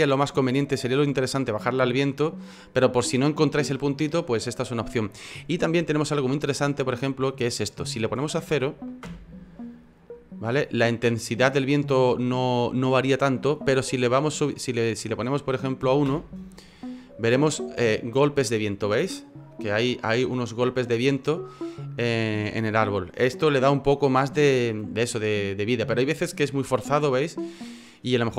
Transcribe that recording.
lo más conveniente, sería lo interesante bajarla al viento, pero por si no encontráis el puntito, pues esta es una opción. Y también tenemos algo muy interesante, por ejemplo, que es esto. Si le ponemos a 0, ¿vale? La intensidad del viento no varía tanto, pero si le ponemos, por ejemplo, a 1, veremos golpes de viento, ¿veis? Que hay unos golpes de viento en el árbol. Esto le da un poco más de vida, pero hay veces que es muy forzado, ¿veis? Y a lo mejor